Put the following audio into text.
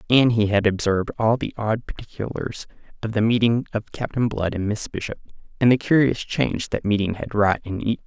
and he had observed all the odd particulars of the meeting of Captain Blood and Miss Bishop, and the curious change that meeting had wrought in